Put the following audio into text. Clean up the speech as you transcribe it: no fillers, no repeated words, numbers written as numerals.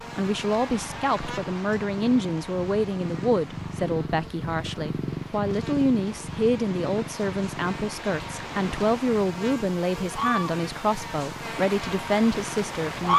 "And we shall all be scalped by the murdering Injuns who are waiting in the wood," said old Becky harshly, while little Eunice hid in the old servant's ample skirts, and 12-year-old Reuben laid his hand on his crossbow, ready to defend his sister from